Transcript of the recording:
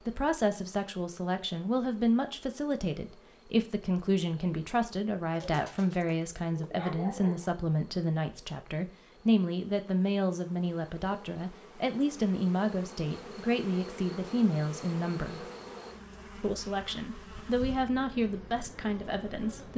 The process of sexual selection will have been much facilitated, if the conclusion can be trusted arrived at from various kinds of evidence in the supplement to the 9th chapter, namely, that the males of many Lepidoptera, at least in the imago state, greatly exceed the females in number. Selection. Though we have not here the best kind of evidence, the